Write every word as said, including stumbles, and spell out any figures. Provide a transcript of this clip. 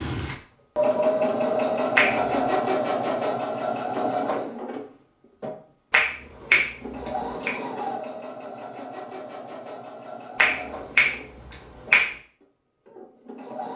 (no speech)